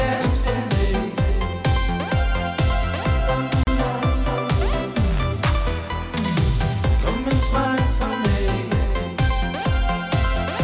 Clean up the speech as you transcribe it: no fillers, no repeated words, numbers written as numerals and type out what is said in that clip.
(no speech)